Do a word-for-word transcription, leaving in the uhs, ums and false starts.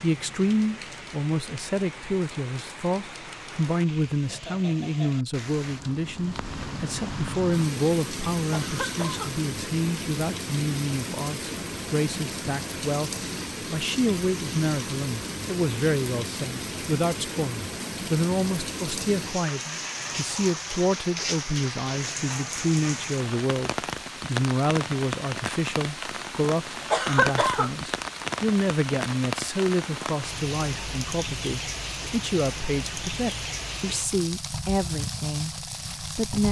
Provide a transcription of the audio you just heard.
The extreme, almost ascetic purity of his thought, combined with an astounding ignorance of worldly conditions, had set before him a wall of power and prestige to be attained without communion of arts, graces, tact, wealth, by sheer weight of merit alone. It was very well said, without scorn, with an almost austere quiet. To see it thwarted opened his eyes to the true nature of the world, whose morality was artificial, corrupt, and blasphemous. You'll never get me at so little cost to life and property, which you are paid to protect. You see everything, but never